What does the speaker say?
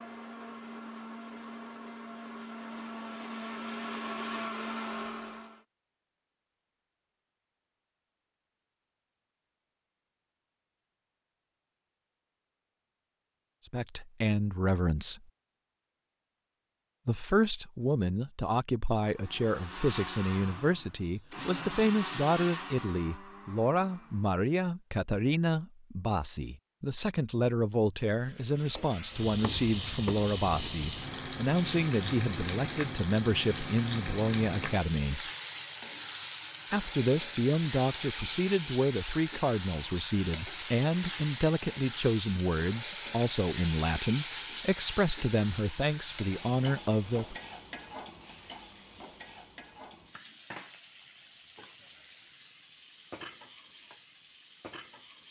Respect and reverence. The first woman to occupy a chair of physics in a university was the famous daughter of Italy, Laura Maria Caterina Bassi. The second letter of Voltaire is in response to one received from Laura Bassi, announcing that he had been elected to membership in the Bologna Academy. After this, the young doctor proceeded to where the three cardinals were seated, and, in delicately chosen words, also in Latin, expressed to them her thanks for the honor of the